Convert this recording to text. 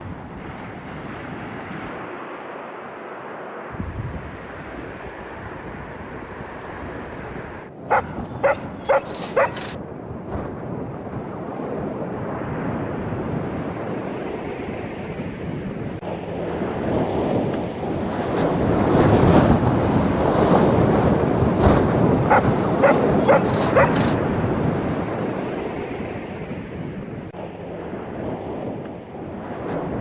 (no speech)